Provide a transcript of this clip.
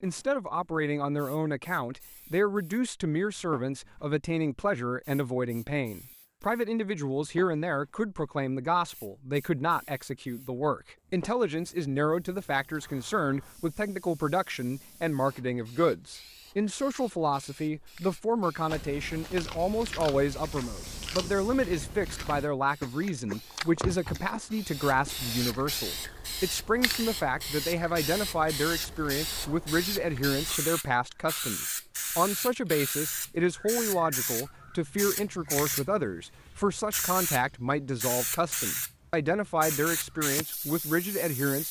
Instead of operating on their own account, they are reduced to mere servants of attaining pleasure and avoiding pain. Private individuals here and there could proclaim the gospel, they could not execute the work. Intelligence is narrowed to the factors concerned with technical production and marketing of goods. In social philosophy, the former connotation is almost always uppermost, but their limit is fixed by their lack of reason, which is a capacity to grasp the universal. It springs from the fact that they have identified their experience with rigid adherence to their past customs. On such a basis, it is wholly logical to fear intercourse with others, for such contact might dissolve custom. Identified their experience with rigid adherence